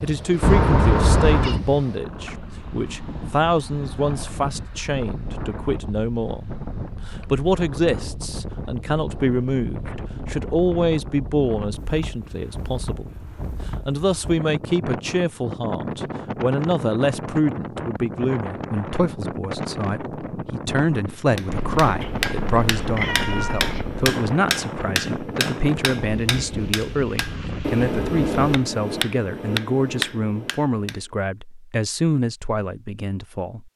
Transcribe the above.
It is too frequently a state of bondage, which thousands once fast chained to quit no more. But what exists and cannot be removed should always be borne as patiently as possible, and thus we may keep a cheerful heart when another less prudent would be gloomy. When Teufelsbürst saw it, he turned and fled with a cry that brought his daughter to his help. So it was not surprising that the painter abandoned his studio early, and that the three found themselves together in the gorgeous room formerly described as soon as twilight began to fall.